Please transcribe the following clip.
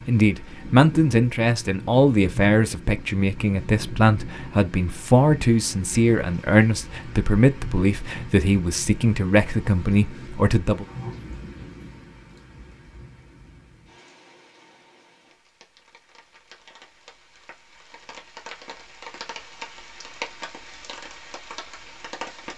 Indeed, Manton's interest in all the affairs of picture making at this plant had been far too sincere and earnest to permit the belief that he was seeking to wreck the company or to double.